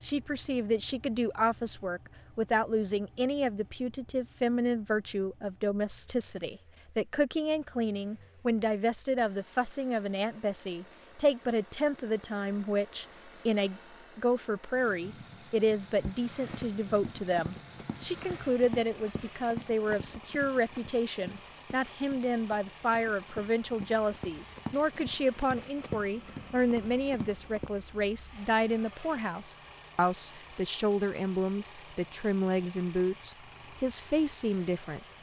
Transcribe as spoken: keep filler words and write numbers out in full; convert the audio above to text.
She perceived that she could do office work without losing any of the putative feminine virtue of domesticity, that cooking and cleaning, when divested of the fussing of an Aunt Bessie, take but a tenth of the time which, in a Gopher Prairie, it is but decent to devote to them. She concluded that it was because they were of secure reputation, not hemmed in by the fire of provincial jealousies, nor could she upon inquiry learn that many of this reckless race died in the poorhouse. The shoulder emblems, the trim legs and boots. His face seemed different.